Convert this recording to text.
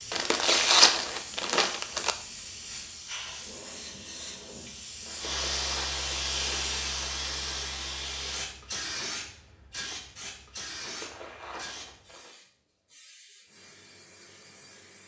(no speech)